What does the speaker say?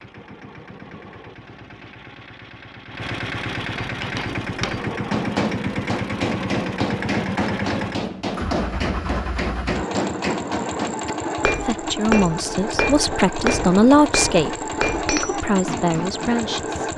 Manufacture of monsters was practiced on a large scale and comprised various branches.